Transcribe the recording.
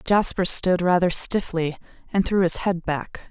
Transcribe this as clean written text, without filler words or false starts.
Jasper stood rather stiffly and threw his head back.